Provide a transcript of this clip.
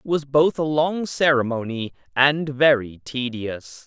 was both a long ceremony and very tedious.